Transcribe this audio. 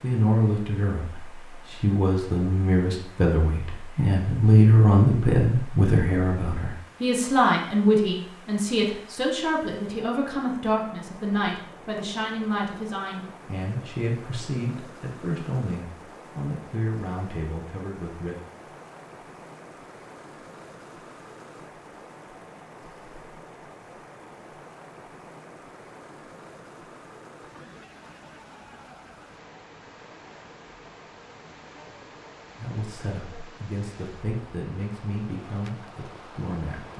Leonora lifted her up. She was the merest featherweight, and laid her on the bed with her hair about her. He is sly and witty, and seeth so sharply that he overcometh darkness of the night by the shining light of his eye. And she had perceived, at first only, on the clear round table covered with red. That was set up against the faith that makes me become the doormat